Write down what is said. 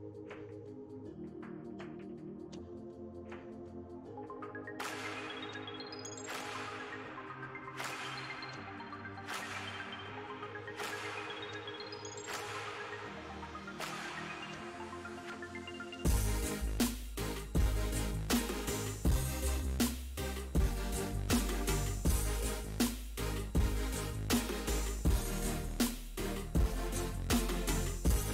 (no speech)